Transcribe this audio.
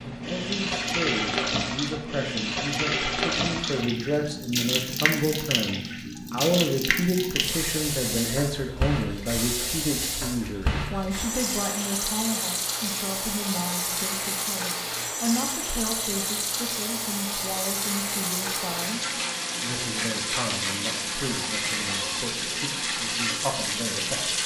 Every day is a present, is a petition for redress in the most humble terms. Our repeated petitions have been answered only by repeated injury. Why should they brighten your tolerance and sharpen your minds against each other? Are not the pale faces thistles and the swallows in the fever of fire? This is very common and not true that the court speaks is often very best.